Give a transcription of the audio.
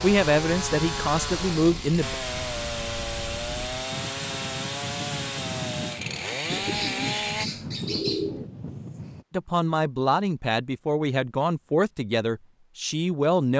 We have evidence that he constantly moved in the... upon my blotting pad before we had gone forth together. She well knows